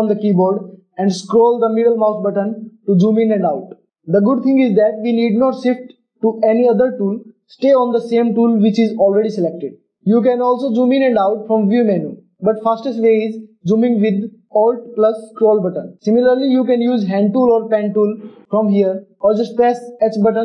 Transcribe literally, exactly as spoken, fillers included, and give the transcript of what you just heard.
on the keyboard and scroll the middle mouse button to zoom in and out. The good thing is that we need not shift to any other tool, stay on the same tool which is already selected. You can also zoom in and out from view menu, but fastest way is zooming with Alt plus scroll button. Similarly, you can use hand tool or pen tool from here, or just press H button